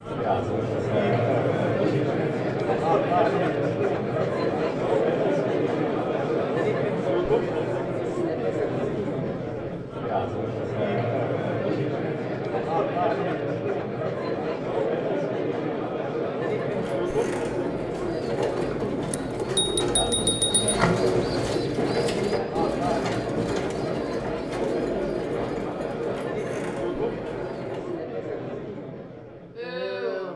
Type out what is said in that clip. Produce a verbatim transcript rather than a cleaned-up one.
(no speech)